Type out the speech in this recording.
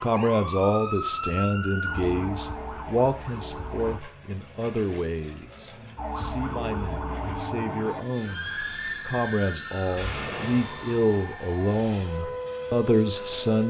Comrades all that stand and gaze, walk henceforth in other ways. See my neck, and save your own. Comrades all, leave ill alone. Mother's son